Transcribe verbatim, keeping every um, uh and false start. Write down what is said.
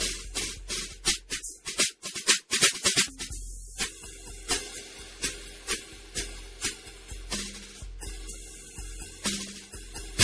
(no speech)